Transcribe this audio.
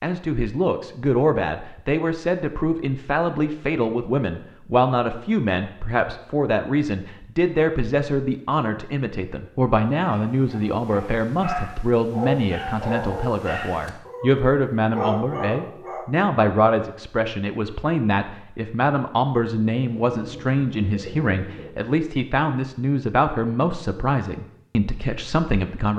As to his looks, good or bad, they were said to prove infallibly fatal with women, while not a few men, perhaps for that reason, did their possessor the honour to imitate them. For by now the news of the Ombre affair must have thrilled many a continental telegraph wire. You have heard of Madame Ombre, eh? Now by Roddy's expression it was plain that, if Madame Ombre's name wasn't strange in his hearing, at least he found this news about her most surprising. To catch something of the conversation,